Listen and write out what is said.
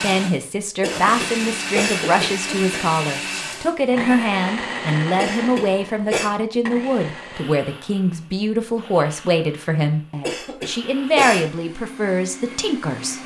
Then his sister fastened the string of rushes to his collar, took it in her hand, and led him away from the cottage in the wood to where the king's beautiful horse waited for him. She invariably prefers the tinker's.